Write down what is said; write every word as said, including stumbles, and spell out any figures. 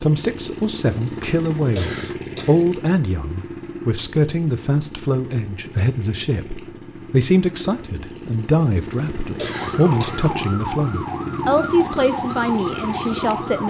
Some six or seven killer whales, old and young, were skirting the fast flow edge ahead of the ship. They seemed excited and dived rapidly, almost touching the floe. Elsie's place is by me, and she shall sit